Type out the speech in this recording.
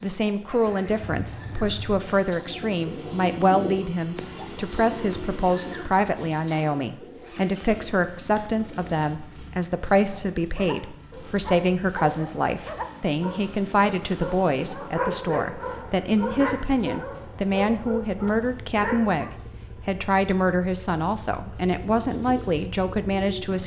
The same cruel indifference, pushed to a further extreme, might well lead him to press his proposals privately on Naomi, and to fix her acceptance of them as the price to be paid for saving her cousin's life. He confided to the boys at the store that in his opinion, the man who had murdered Captain Wegg had tried to murder his son also, and it wasn't likely Joe could manage to escape